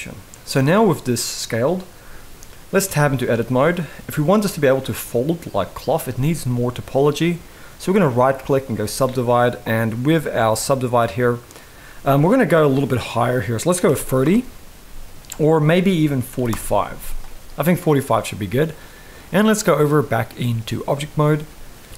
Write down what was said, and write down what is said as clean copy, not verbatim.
So now with this scaled, let's tab into edit mode. If we want this to be able to fold like cloth, it needs more topology. So we're going to right click and go subdivide, and with our subdivide here, we're going to go a little bit higher here. So let's go with 30 or maybe even 45. I think 45 should be good. And let's go over back into object mode.